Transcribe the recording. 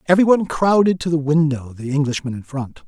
Everyone crowded to the window, the Englishman in front.